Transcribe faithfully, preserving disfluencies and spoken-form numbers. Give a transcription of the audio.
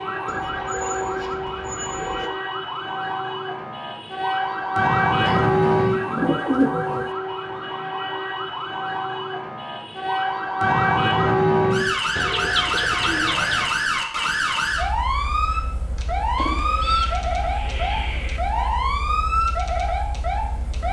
(no speech)